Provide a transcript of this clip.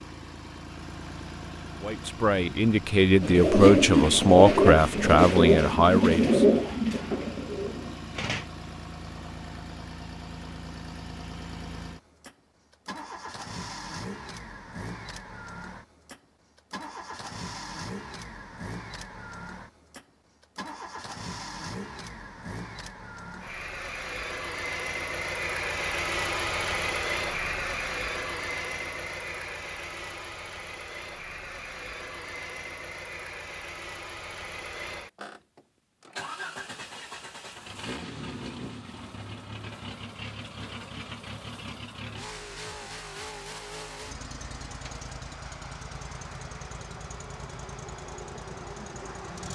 White spray indicated the approach of a small craft traveling at high rates.